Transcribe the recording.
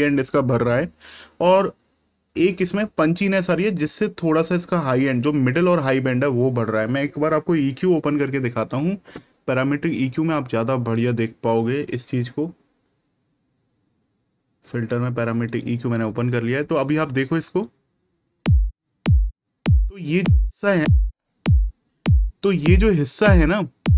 And इसका भर रहा है, और एक इसमें पंचीनेस आ रही है जिससे थोड़ा सा इसका हाई एंड जो मिडिल और हाई बैंड है वो बढ़ रहा है। मैं एक बार आपको EQ ओपन करके दिखाता हूँ। पैरामीट्रिक EQ में आप ज़्यादा बढ़िया देख पाओगे इस चीज़ को। फिल्टर में पैरामीट्रिक EQ मैंने ओपन कर लिया है, तो अभी आप देखो इसको, तो ये जो हिस्सा है ना